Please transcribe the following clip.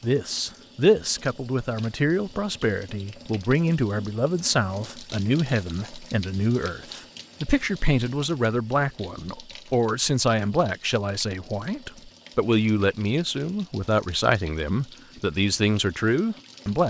This, coupled with our material prosperity, will bring into our beloved South a new heaven and a new earth. The picture painted was a rather black one, or since I am black, shall I say white? But will you let me assume, without reciting them, that these things are true? I'm black.